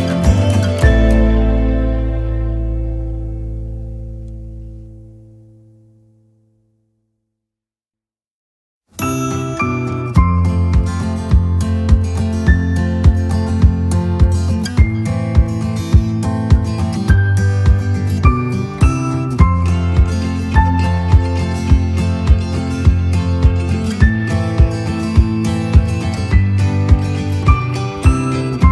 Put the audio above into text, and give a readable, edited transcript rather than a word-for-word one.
(no speech)